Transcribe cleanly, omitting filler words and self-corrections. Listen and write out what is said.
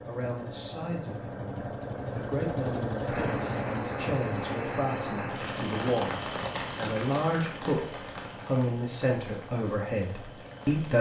around the sides of the room, a great number of sticks and chains were fastened to the wall, and a large hook hung in the centre overhead.